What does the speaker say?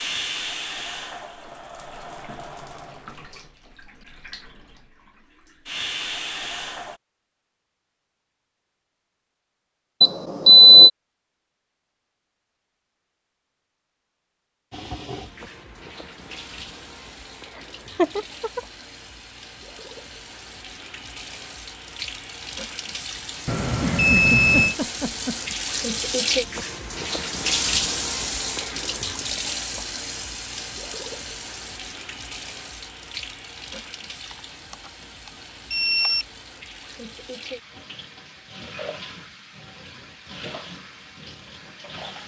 It's itchy. It's itchy.